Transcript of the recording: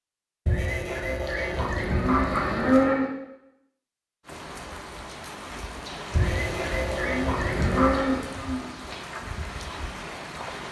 (no speech)